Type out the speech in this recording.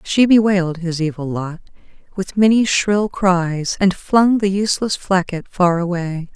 She bewailed his evil lot with many shrill cries, and flung the useless flacket far away.